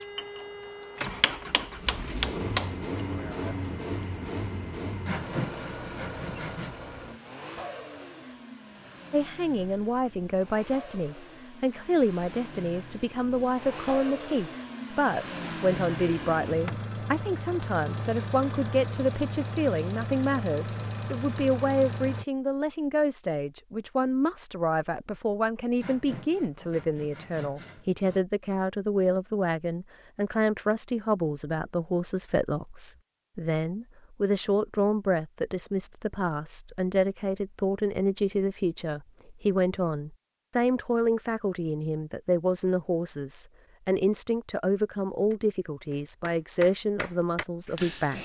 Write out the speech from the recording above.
A hanging and wiving go by destiny, and clearly my destiny is to become the wife of Colin McKeith. But, went on Biddy brightly, I think sometimes that if one could get to the pitch of feeling nothing matters, it would be a way of reaching the letting go stage, which one must arrive at before one can even begin to live in the eternal. He tethered the cow to the wheel of the wagon and clamped rusty hobbles about the horse's fetlocks. Then, with a short-drawn breath that dismissed the past and dedicated thought and energy to the future, he went on, same toiling faculty in him that there was in the horses, an instinct to overcome all difficulties by exertion of the muscles of his back.